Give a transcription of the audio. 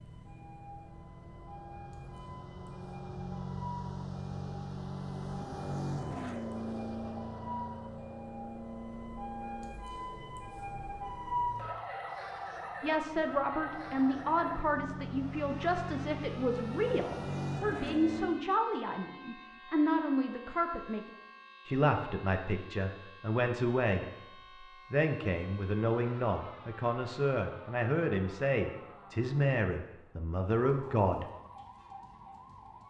Yes, said Robert, and the odd part is that you feel just as if it was real. We're being so jolly, I mean. And not only the carpet making. She laughed at my picture and went away. Then came, with a knowing nod, a connoisseur, and I heard him say, "'Tis Mary, the Mother of God."